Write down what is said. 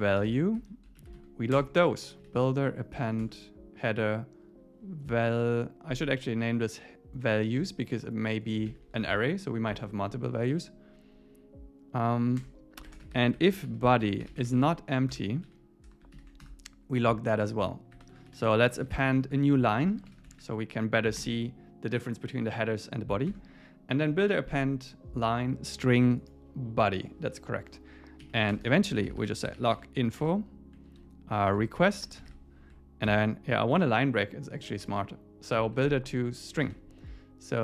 value. We log those. Builder, append, header, I should actually name this values because it may be an array, so we might have multiple values. And if body is not empty, we log that as well. So let's append a new line so we can better see the difference between the headers and the body. And then builder append line string body. That's correct. And eventually we just say log info request. And then I want a line break. It's actually smart. So builder to string.